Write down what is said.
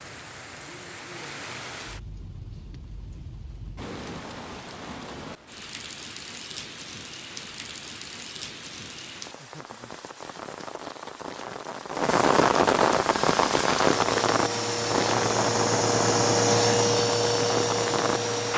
(no speech)